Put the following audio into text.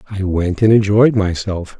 I went and enjoyed myself.